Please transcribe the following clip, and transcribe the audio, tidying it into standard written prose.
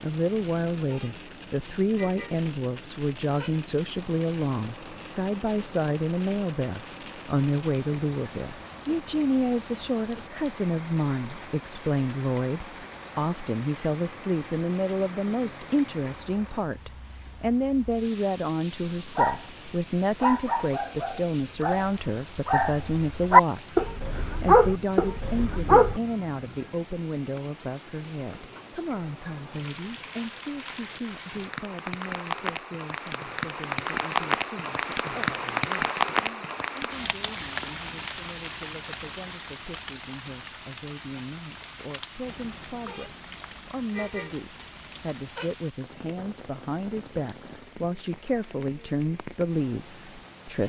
A little while later, the 3 white envelopes were jogging sociably along, side by side in a mail bag, on their way to Louisville. "Eugenia is a sort of cousin of mine," explained Lloyd. Often he fell asleep in the middle of the most interesting part, and then Betty read on to herself, with nothing to break the stillness around her but the buzzing of the wasps as they darted angrily in and out of the open window above her head. "Come on, Tom, baby, and see if you can't beat Bobby Moore for very fast for them that will be Even Davy, when he was permitted to look at the wonderful pictures in his Arabian Nights, or Pilgrim's Progress, or Mother Goose, had to sit with his hands behind his back while she carefully turned the leaves.